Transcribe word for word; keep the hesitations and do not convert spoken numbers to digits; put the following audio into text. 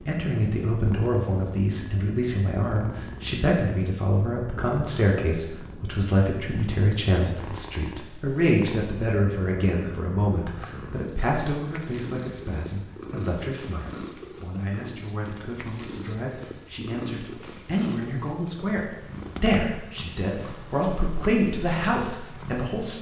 Entering at the open door of one of these, and releasing my arm, she beckoned me to follow her up the common staircase, which was like a tributary channel to the street. Her rage got the better of her again for a moment, but it passed over her face like a spasm, and left her smiling. When I asked her where the good one was to drive, she answered, "Anywhere near Golden Square." "There," she said, "or I'll proclaim you to the house, and the whole